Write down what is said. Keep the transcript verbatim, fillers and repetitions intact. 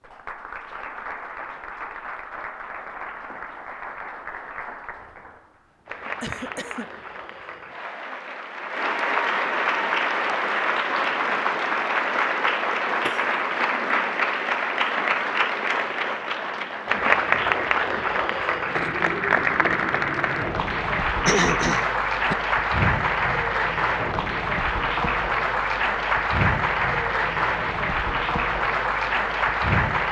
(no speech)